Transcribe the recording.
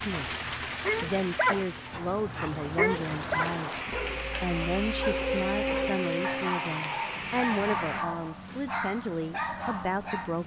Then tears flowed from her wondering eyes, and then she smiled sunnily through them, and one of her arms slid pendulally about the broken